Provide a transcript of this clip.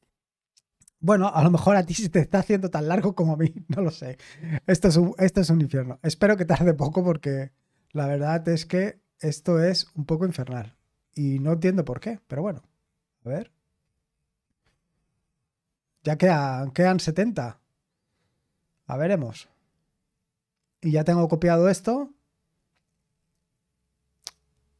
Bueno, a lo mejor a ti se te está haciendo tan largo como a mí, no lo sé. Esto es un infierno. Espero que tarde poco porque la verdad es que esto es un poco infernal. Y no entiendo por qué, pero bueno. A ver. Ya quedan 70. A veremos. Y ya tengo copiado esto.